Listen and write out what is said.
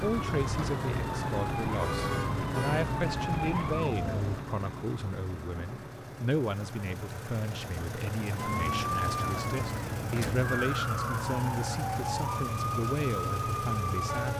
All traces of the ex-god were lost, and I have questioned in vain old chronicles and old women. No one has been able to furnish me with any information as to his destiny. These revelations concerning the secret sufferings of the whale are profoundly sad.